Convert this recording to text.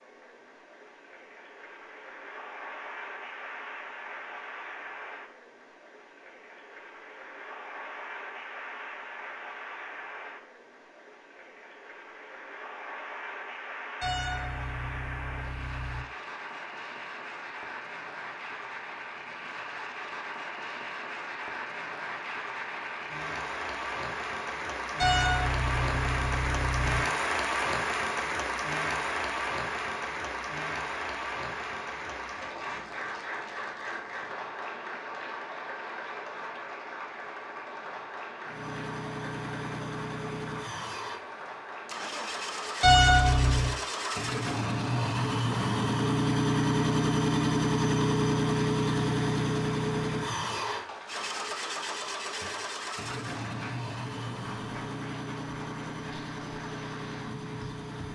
(no speech)